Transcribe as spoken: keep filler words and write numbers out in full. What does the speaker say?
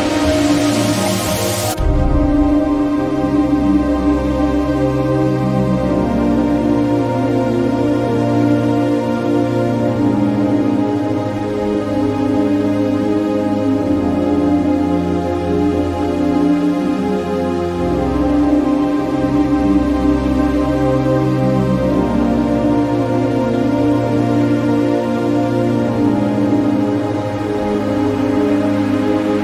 (no speech)